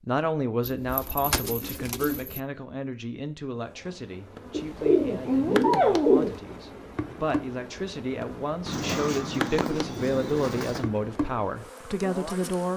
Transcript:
Not only was it now possible to convert mechanical energy into electricity cheaply and in large quantities, but electricity at once showed its ubiquitous availability as a motive power. Together to the door.